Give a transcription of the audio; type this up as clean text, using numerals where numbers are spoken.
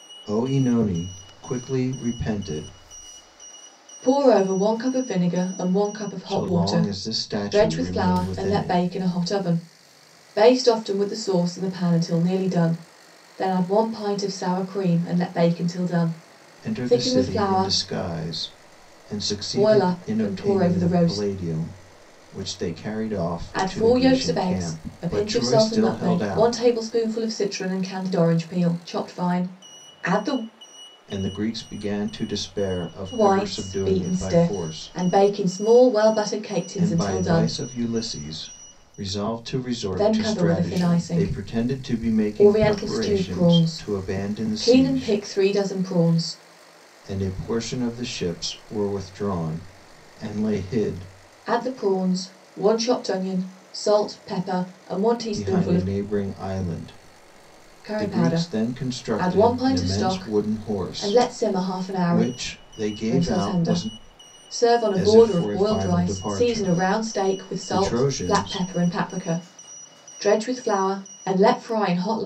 Oenone quickly repented. Pour over 1 cup of vinegar and 1 cup of hot water. Dredge with flour and let bake in a hot oven. Baste often with the sauce in the pan until nearly done. Then add 1 pint of sour cream and let bake until done. Enter the city in disguise and succeeded in obtaining the palladium, which they carried off. Add 4 yolks of eggs, a pinch of salt and nutmeg, 1 tablespoonful of citron and candied orange peel, chopped fine. Add the and the Greeks began to despair of ever subduing it by force, and bake in small, well-buttered cake tins until done. And by advice of Ulysses, resolved to resort to strategy. They pretended to be making preparations to abandon the siege. Clean and pick 3 dozen prawns. And a portion of the ships were withdrawn and lay hid. Add the prawns, 1 chopped onion, salt, pepper, and 1 teaspoonful of neighbouring island. Curry powder. Then constructed add 1 pint of stock wooden horse, and let simmer half an hour, which they gave out. Serve on a border of boiled rice. Season a round steak with salt, black pepper, and paprika. Dredge with flour and let fry in hot